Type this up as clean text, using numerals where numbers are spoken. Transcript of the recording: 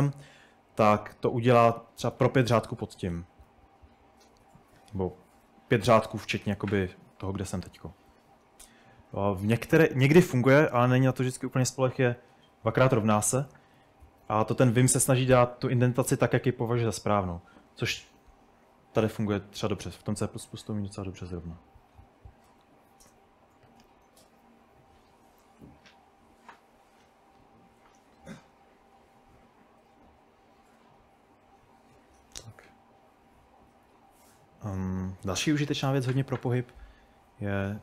tak to udělá třeba pro 5 řádků pod tím. Nebo 5 řádků včetně jakoby toho, kde jsem teďko. Někdy funguje, ale není na to vždycky úplně spoleh, je 2x rovná se. A to ten Vim se snaží dát tu indentaci tak, jak ji považuje za správnou. Což tady funguje třeba dobře, v tom C++ to umí docela dobře zrovna. Další užitečná věc hodně pro pohyb je